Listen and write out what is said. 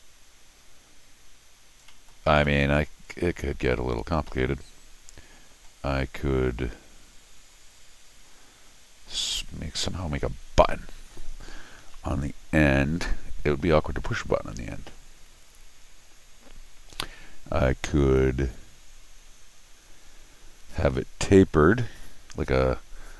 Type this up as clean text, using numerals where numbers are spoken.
I mean, it could get a little complicated. I could somehow make a button on the end. It would be awkward to push a button on the end. I could have it tapered like a